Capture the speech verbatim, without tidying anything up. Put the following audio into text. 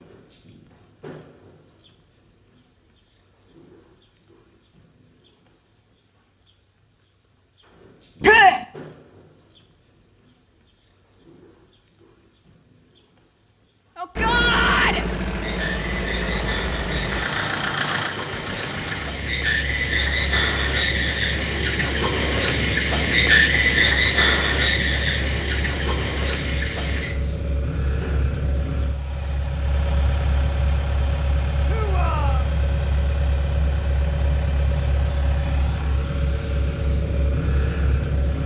(no speech)